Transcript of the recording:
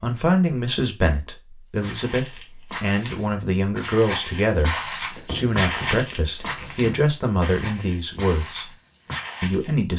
On finding Mrs. Bennet, Elizabeth, and one of the younger girls together, soon after breakfast, he addressed the mother in these words: "Have you any